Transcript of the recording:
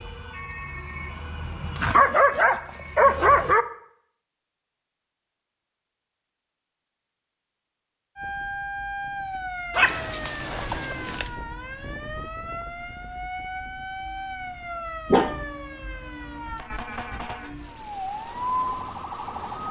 (no speech)